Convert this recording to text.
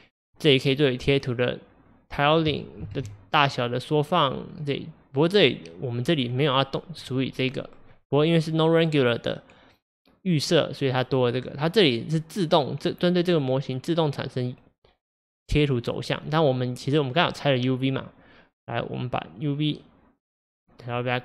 这里可以做贴图的 tiling 的大小的缩放，不过我们这里没有要处理这个，不过因为是 NoRangular 的预设，所以它多了这个。它这里是自动针对这个模型自动产生贴图走向，但其实我们刚好拆了 UV 嘛，来我们把 UV 调到